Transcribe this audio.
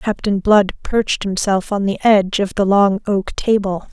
Captain Blood perched himself on the edge of the long oak table.